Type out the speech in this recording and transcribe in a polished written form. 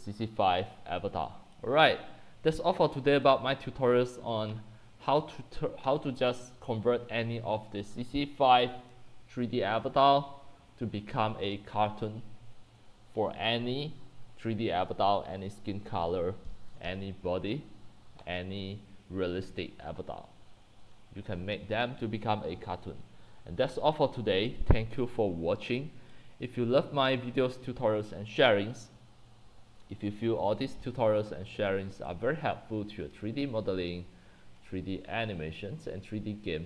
CC5 avatar. Alright, that's all for today about my tutorials on how to just convert any of the CC5 3D avatar to become a cartoon for any 3D avatar, any skin color, any body, any realistic avatar. You can make them to become a cartoon. And that's all for today. Thank you for watching. If you love my videos, tutorials and sharings, if you feel all these tutorials and sharings are very helpful to your 3D modeling, 3D animations and 3D games,